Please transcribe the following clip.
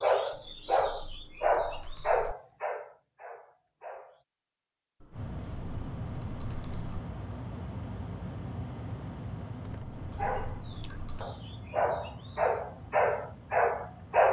(no speech)